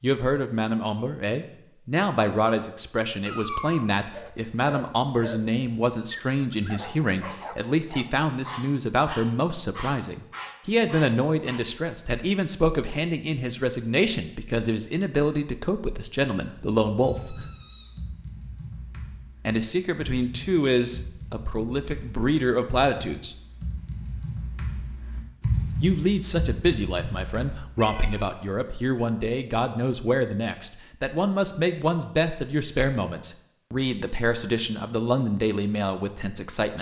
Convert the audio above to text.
You have heard of Madame Ombre, eh?" Now by Rhoda's expression it was plain that, if Madame Ombre's name wasn't strange in his hearing, at least he found this news about her most surprising. He had been annoyed and distressed, had even spoke of handing in his resignation because of his inability to cope with this gentleman, the Lone Wolf. And his secret between two is a prolific breeder of platitudes. You lead such a busy life, my friend, romping about Europe, here one day, God knows where the next, that one must make one's best of your spare moments. Read the Paris edition of the London Daily Mail with tense excitement.